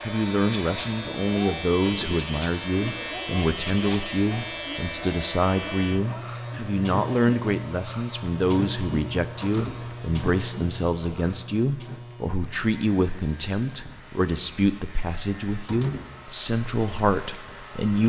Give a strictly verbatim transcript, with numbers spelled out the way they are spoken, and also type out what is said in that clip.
Have you learned lessons only of those who admired you, and were tender with you, and stood aside for you? Have you not learned great lessons from those who reject you, and brace themselves against you, or who treat you with contempt, or dispute the passage with you? Central heart, and you